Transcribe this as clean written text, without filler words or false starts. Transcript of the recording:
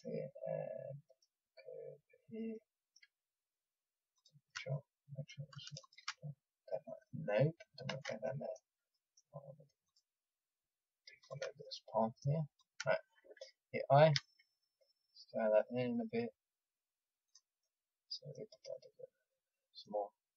and curve here. Make sure it's not that much. Nope, don't want that there. I'll follow this path here. Right, hit I. Scale that in a bit. So some more